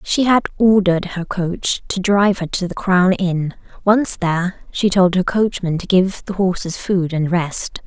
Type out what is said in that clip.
She had ordered her coach to drive her to the Crown Inn. Once there, she told her coachman to give the horses food and rest.